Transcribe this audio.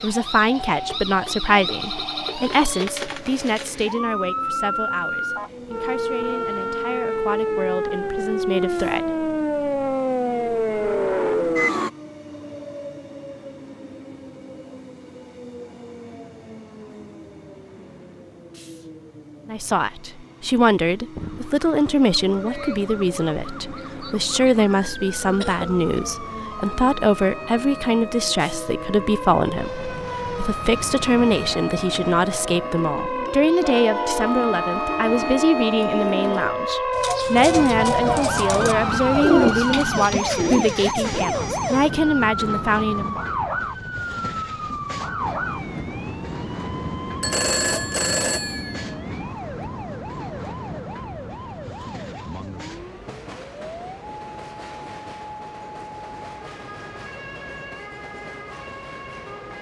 It was a fine catch, but not surprising. In essence, these nets stayed in our wake for several hours, incarcerating an entire aquatic world in prisons made of thread. I saw it. She wondered, with little intermission, what could be the reason of it. Was sure there must be some bad news, and thought over every kind of distress that could have befallen him, with a fixed determination that he should not escape them all. During the day of December 11th, I was busy reading in the main lounge. Ned Land and Conseil were observing the luminous waters through the gaping panels, and I can imagine the fountain of water.